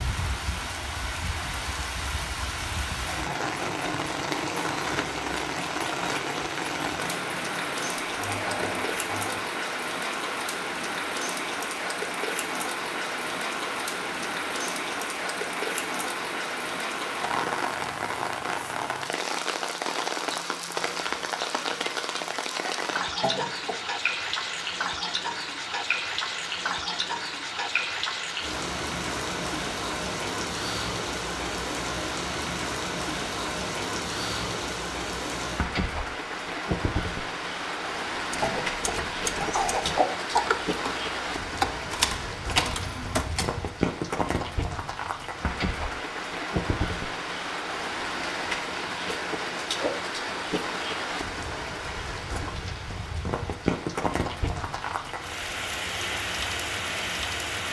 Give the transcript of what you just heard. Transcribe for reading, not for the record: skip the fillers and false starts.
(no speech)